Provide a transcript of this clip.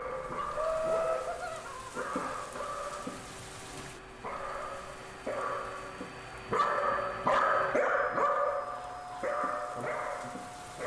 (no speech)